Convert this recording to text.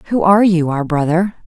Who are you, our brother?